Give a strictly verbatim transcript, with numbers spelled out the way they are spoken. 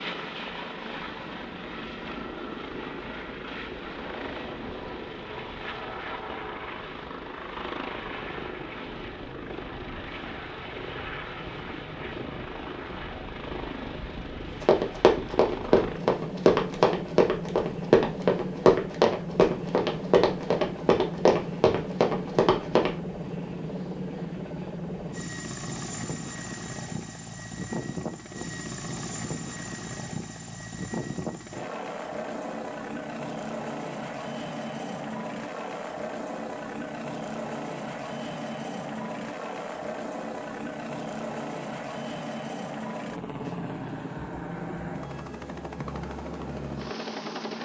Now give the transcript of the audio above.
(no speech)